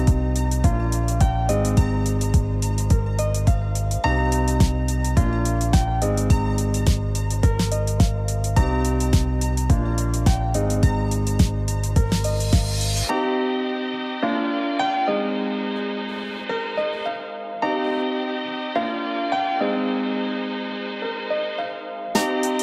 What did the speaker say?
(no speech)